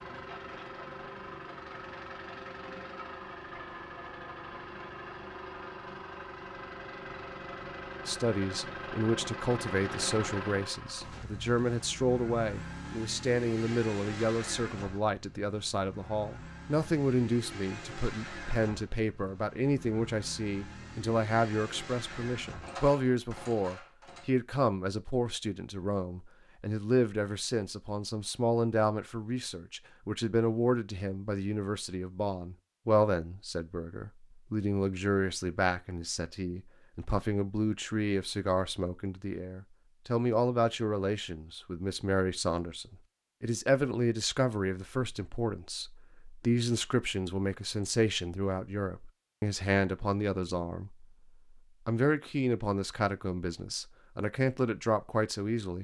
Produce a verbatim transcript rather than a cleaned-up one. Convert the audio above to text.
Studies in which to cultivate the social graces. The German had strolled away. He was standing in the middle of a yellow circle of light at the other side of the hall. Nothing would induce me to put pen to paper about anything which I see until I have your express permission. Twelve years before, he had come as a poor student to Rome, and had lived ever since upon some small endowment for research which had been awarded to him by the University of Bonn. Well then, said Burger, leaning luxuriously back in his settee, and puffing a blue tree of cigar smoke into the air, tell me all about your relations with Miss Mary Saunderson. It is evidently a discovery of the first importance. These inscriptions will make a sensation throughout Europe. His hand upon the other's arm. I'm very keen upon this catacomb business, and I can't let it drop quite so easily.